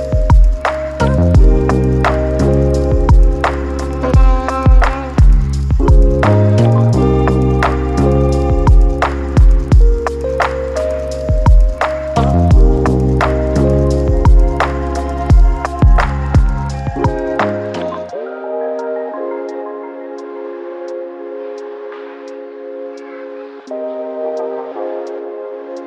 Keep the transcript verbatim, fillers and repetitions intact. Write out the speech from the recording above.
(no speech)